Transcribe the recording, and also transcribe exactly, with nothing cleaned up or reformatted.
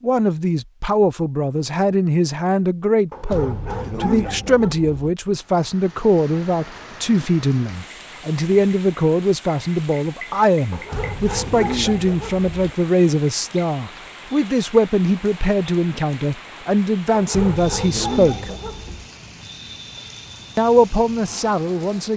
One of these powerful brothers had in his hand a great pole, to the extremity of which was fastened a cord of about two feet in length, and to the end of the cord was fastened a ball of iron, with spikes shooting from it like the rays of a star. With this weapon he prepared to encounter, and advancing thus he spoke. Now upon the saddle once